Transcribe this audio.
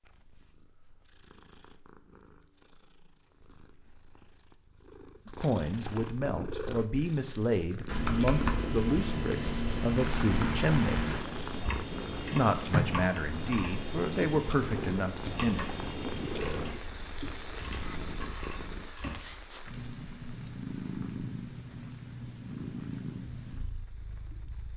Coins would melt or be mislaid amongst the loose bricks of a city chimney. Not much matter indeed, for they were perfect enough to begin with.